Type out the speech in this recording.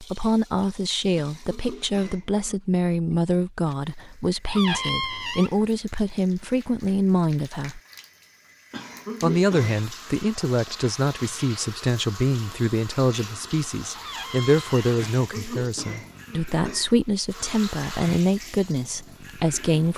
Upon Arthur's shield, the picture of the Blessed Mary, Mother of God, was painted in order to put him frequently in mind of her. On the other hand, the intellect does not receive substantial being through the intelligible species, and therefore there is no comparison. With that sweetness of temper and innate goodness, as gained